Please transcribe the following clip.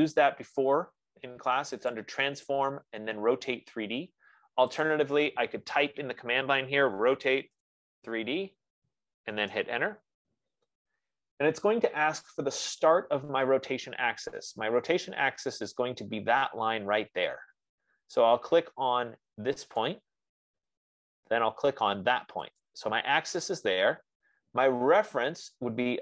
used that before in class. It's under transform and then rotate 3D. Alternatively, I could type in the command line here, rotate 3D, and then hit enter. And it's going to ask for the start of my rotation axis. My rotation axis is going to be that line right there. So I'll click on this point, then I'll click on that point. So my axis is there. My reference would be